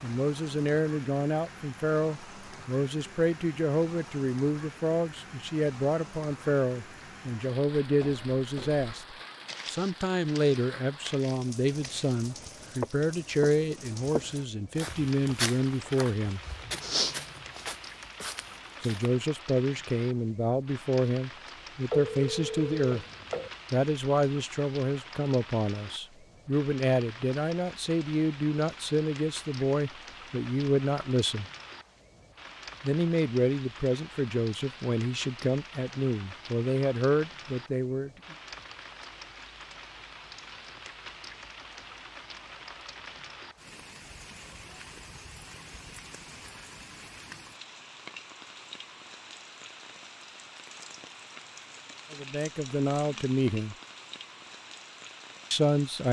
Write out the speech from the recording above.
When Moses and Aaron had gone out from Pharaoh, Moses prayed to Jehovah to remove the frogs which he had brought upon Pharaoh, and Jehovah did as Moses asked. Sometime later, Absalom, David's son, prepared a chariot and horses and 50 men to run before him. So Joseph's brothers came and bowed before him with their faces to the earth. That is why this trouble has come upon us. Reuben added, Did I not say to you, do not sin against the boy? But you would not listen. Then he made ready the present for Joseph when he should come at noon, for they had heard that they were on the bank of the Nile to meet him. Sons,